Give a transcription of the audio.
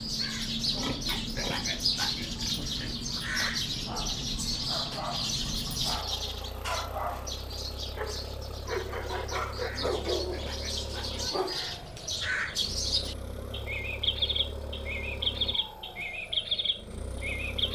(no speech)